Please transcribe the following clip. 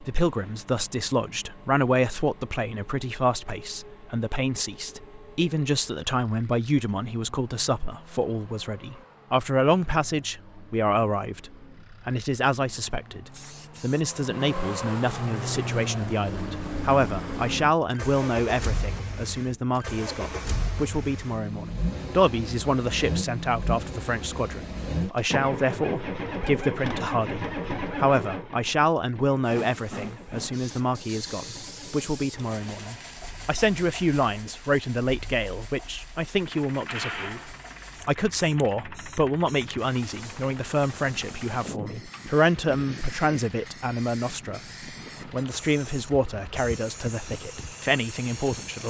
The pilgrims, thus dislodged, ran away athwart the plain at a pretty fast pace, and the pain ceased, even just at the time when by Eudemon he was called to supper, for all was ready. After a long passage, we are arrived, and it is as I suspected. The ministers at Naples know nothing of the situation of the island. However, I shall and will know everything as soon as the Marquis is gone, which will be tomorrow morning. D'Aubi's is one of the ships sent out after the French squadron. I shall, therefore, give the print to Hardy. However, I shall and will know everything as soon as the Marquis is gone, which will be tomorrow morning. I send you a few lines, wrote in the late gale, which I think you will not disapprove. I could say more, but will not make you uneasy, knowing the firm friendship you have for me. Parentum protransivit anima nostra, when the stream of his water carried us to the thicket. If anything important should